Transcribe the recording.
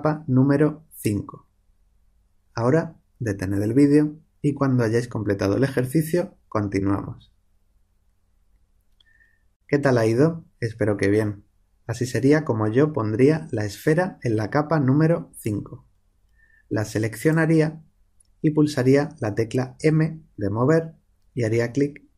mapa número 5. Ahora detened el vídeo y cuando hayáis completado el ejercicio continuamos. ¿Qué tal ha ido? Espero que bien. Así sería como yo pondría la esfera en la capa número 5. La seleccionaría y pulsaría la tecla M de mover y haría clic